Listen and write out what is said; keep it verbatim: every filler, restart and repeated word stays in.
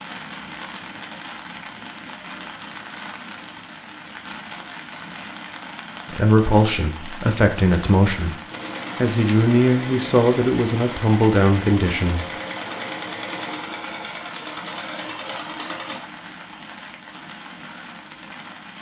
and repulsion affecting its motion. As he drew near, he saw that it was in a tumble-down condition.